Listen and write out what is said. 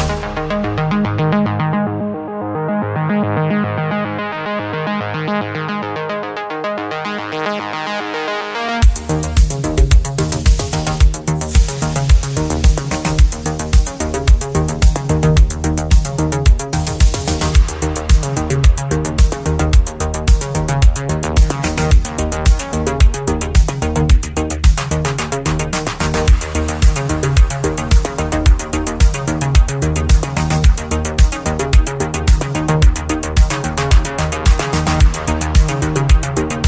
(no speech)